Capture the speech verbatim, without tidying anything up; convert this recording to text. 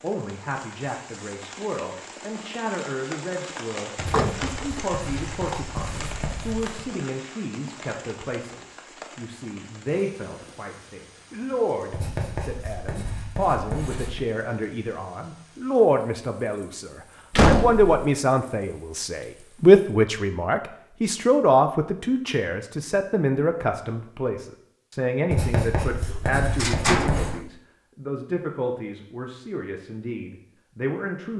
Only Happy Jack the Gray Squirrel and Chatterer the Red Squirrel and Prickly Porky the Porcupine, who were sitting in trees, kept their places. You see, they felt quite safe. Lord, said Adam, pausing with a chair under either arm. Lord, Mister Bellooser, I wonder what Miss Anthea will say. With which remark, he strode off with the two chairs to set them in their accustomed places, saying anything that could add to his difficulties. Those difficulties were serious indeed. They were in truth